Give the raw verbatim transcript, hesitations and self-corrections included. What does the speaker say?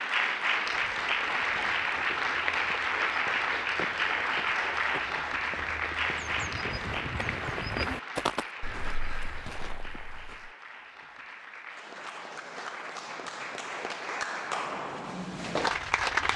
(no speech)